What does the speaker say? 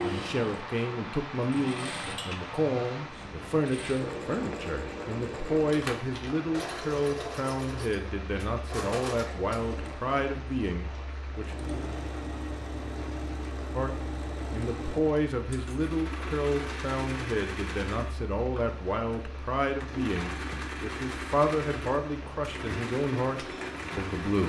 The sheriff came and took my mule, and the corn, the furniture, and the poise of his little curl-crowned head. Did there not sit all that wild pride of being, which, or in the poise of his little curl-crowned head, did there not sit all that wild pride of being, which his father had hardly crushed in his own heart, was the blue.